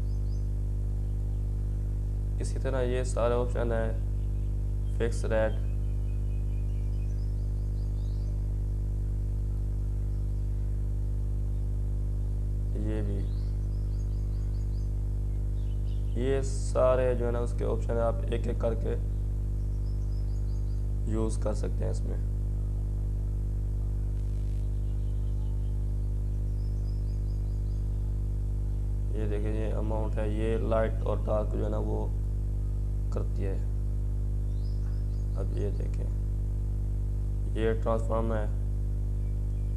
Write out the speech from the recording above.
इसी तरह ये सारे ऑप्शन है फिक्स रेट, ये भी, ये सारे जो है ना उसके ऑप्शन है, आप एक एक करके यूज़ कर सकते हैं इसमें। ये देखिए ये अमाउंट है, ये लाइट और डार्क जो है ना वो करती है। अब ये देखें ये ट्रांसफॉर्म है,